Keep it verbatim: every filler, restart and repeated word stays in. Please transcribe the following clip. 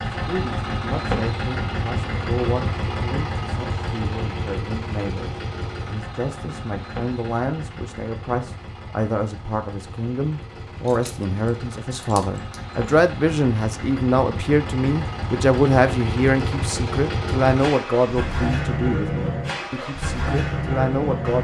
Really, not cycle must go one hundred percent fuel President Labour. His justice might claim the lands which they oppress, either as a part of his kingdom or as the inheritance of his father. A dread vision has even now appeared to me, which I would have you hear and keep secret, till I know what God will please to do with me. And keep secret, till I know what God